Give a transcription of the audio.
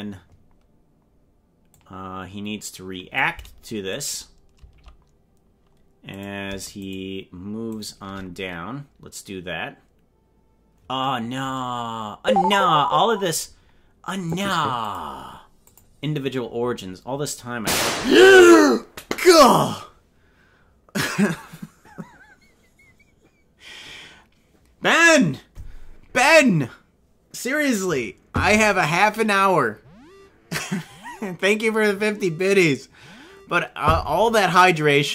he needs to react to this as he moves on down. Let's do that. Oh, no. Oh, no. All of this. Oh, no. Individual origins. All this time I... God! Ben! Ben! Seriously, I have a half an hour. Thank you for the 50 biddies. But all that hydration...